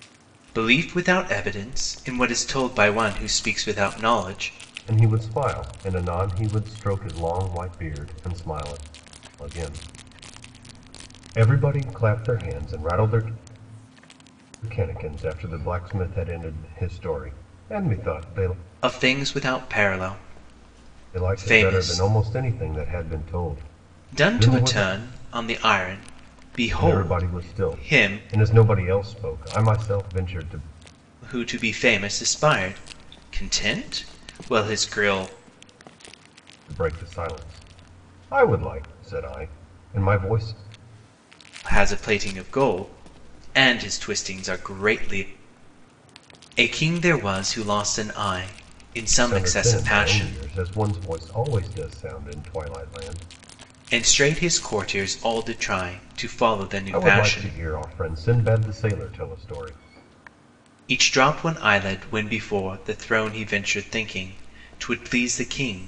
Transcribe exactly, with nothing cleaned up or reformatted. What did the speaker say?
Belief without evidence in what is told by one who speaks without knowledge. And he would smile, and anon he would stroke his long white beard and smile again. Everybody clapped their hands and rattled their cannikins after the blacksmith had ended his story, and methought they of things without parallel. They liked it better than almost anything that had been told. Done to a turn on the iron, behold, everybody was still. Him, and as nobody else spoke, I myself ventured to, who to be famous aspired. Content? Well, his grill to break the silence. I would like, said I, and my voice has a plating of gold, and his twistings are greatly. A king there was who lost an eye in some excess of passion, years, as one's voice always does sound in Twilight Land. And straight his courtiers all did try to follow the new I would passion. Like to hear our friend Sinbad the Sailor tell a story. Each dropped one eyelid when before the throne he ventured thinking 'twould please the king